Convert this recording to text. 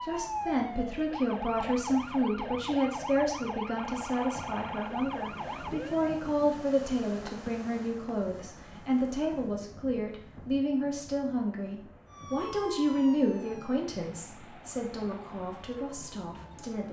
Just then Petruchio brought her some food, but she had scarcely begun to satisfy her hunger before he called for the tailor to bring her new clothes, and the table was cleared, leaving her still hungry. "Why don't you renew the acquaintance?" said Dólokhov to Rostóv, timidly.